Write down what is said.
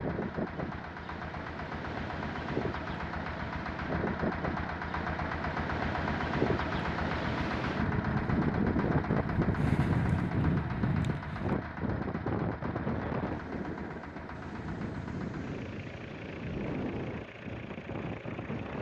(no speech)